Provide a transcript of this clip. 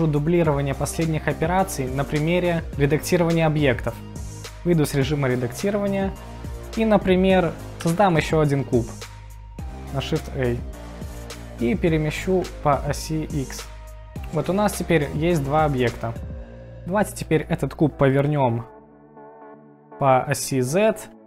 Дублирование последних операций на примере редактирования объектов. Выйду с режима редактирования и, например, создам еще один куб на Shift-A и перемещу по оси X. Вот у нас теперь есть два объекта. Давайте теперь этот куб повернем по оси Z